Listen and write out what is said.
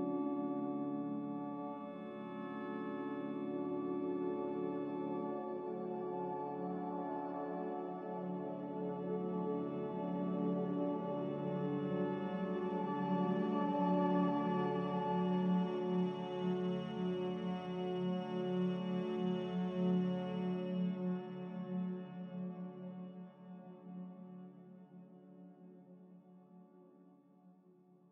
(no speech)